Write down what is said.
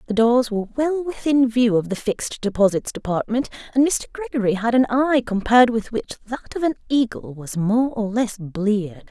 The doors were well within view of the fixed deposits department, and Mr. Gregory had an eye compared with which that of an eagle was more or less bleared.